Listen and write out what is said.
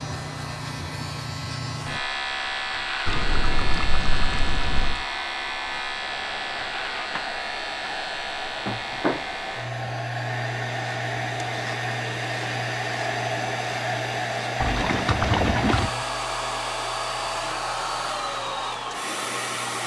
(no speech)